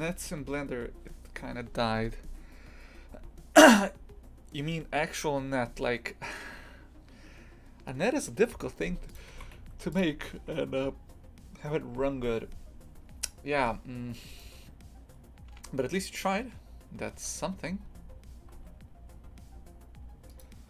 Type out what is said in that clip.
That's in Blender, it kind of died. You mean actual net, like... A net is a difficult thing to make and have it run good. Yeah, but at least you tried. That's something.